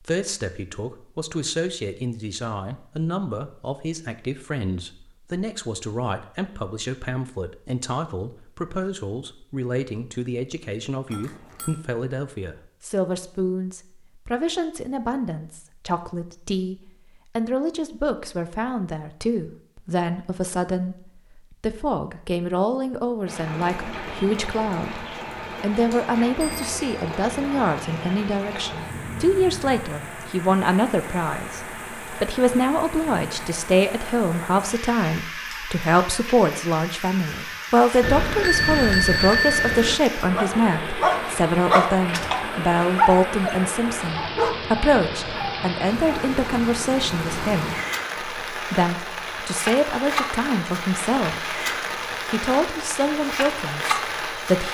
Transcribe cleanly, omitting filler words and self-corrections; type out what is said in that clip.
First step he took was to associate in the design a number of his active friends. The next was to write and publish a pamphlet entitled Proposals Relating to the Education of Youth in Philadelphia. Silver spoons, provisions in abundance, chocolate, tea, and religious books were found there too. Then, of a sudden, the fog came rolling over them like a huge cloud, and they were unable to see a dozen yards in any direction. 2 years later, he won another prize, but he was now obliged to stay at home half the time to help support the large family. While the doctor was following the progress of the ship on his map, several of them, Bell, Bolton, and Simpson, approached and entered into conversation with him. Then, to save a little time for himself, he told his servant Wilkins that